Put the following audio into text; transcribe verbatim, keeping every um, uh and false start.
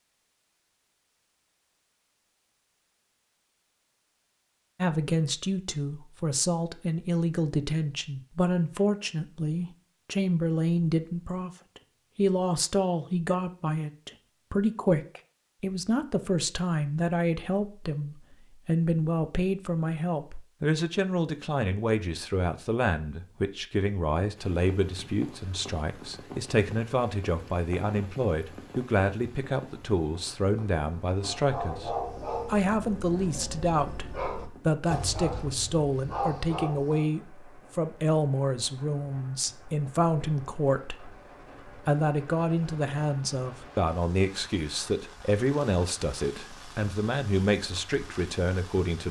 have against you two for assault and illegal detention. But unfortunately, Chamberlain didn't profit. He lost all he got by it pretty quick. It was not the first time that I had helped him and been well paid for my help. There is a general decline in wages throughout the land, which, giving rise to labour disputes and strikes, is taken advantage of by the unemployed, who gladly pick up the tools thrown down by the strikers. I haven't the least doubt that that stick was stolen or taken away from Elmore's rooms in Fountain Court, and that it got into the hands of... Done on the excuse that everyone else does it, and the man who makes a strict return according to